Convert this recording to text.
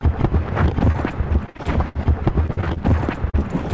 (no speech)